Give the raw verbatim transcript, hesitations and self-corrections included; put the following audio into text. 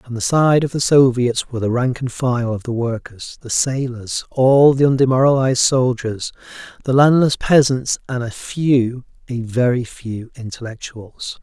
On the side of the Soviets were the rank and file of the workers, the sailors, all the undemoralized soldiers, the landless peasants, and a few, a very few intellectuals.